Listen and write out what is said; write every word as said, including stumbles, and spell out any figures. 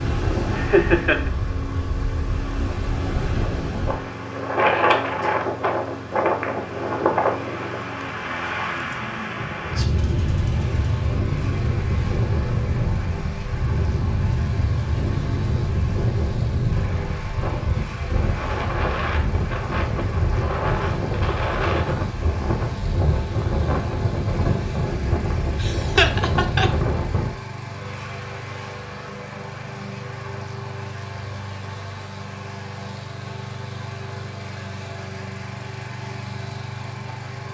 (no speech)